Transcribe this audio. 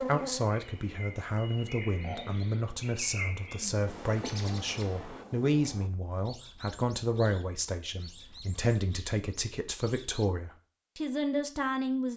Outside could be heard the howling of the wind and the monotonous sound of the surf breaking on the shore. Louise, meanwhile, had gone to the railway station, intending to take a ticket for Victoria. His understanding was